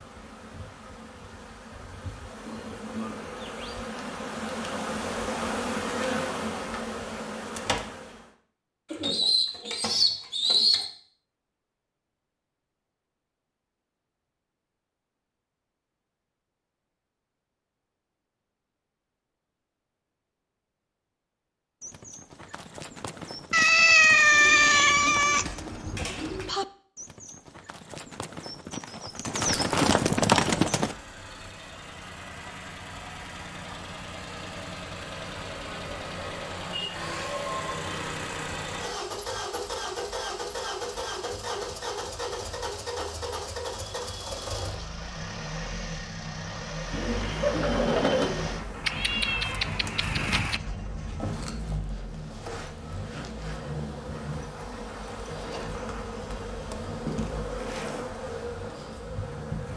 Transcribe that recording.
(no speech)